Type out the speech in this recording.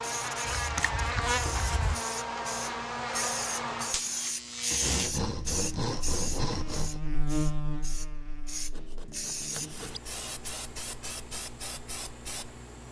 (no speech)